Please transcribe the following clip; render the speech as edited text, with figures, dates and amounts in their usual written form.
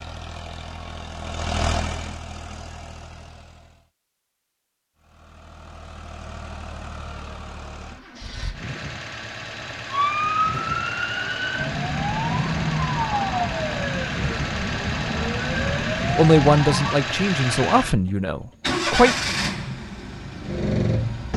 Only one doesn't like changing so often, you know. Quite